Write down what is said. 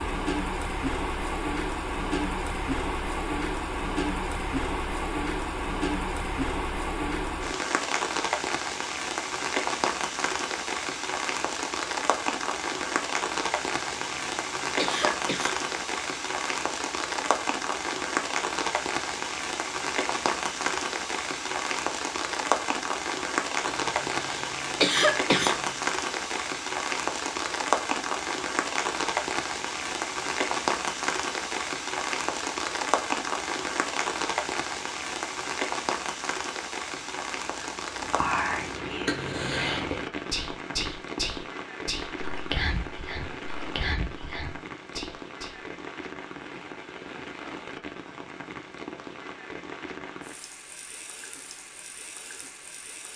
(no speech)